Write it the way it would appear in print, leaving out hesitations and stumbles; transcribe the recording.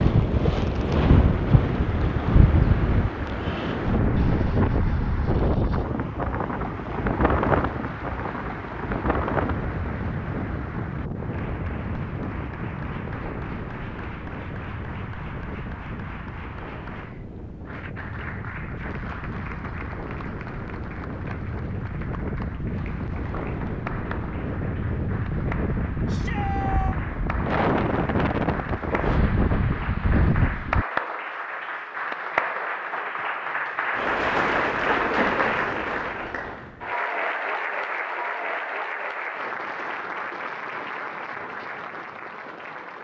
(no speech)